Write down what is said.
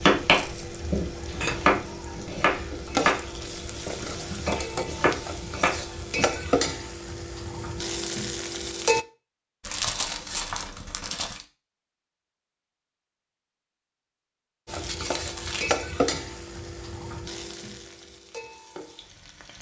(no speech)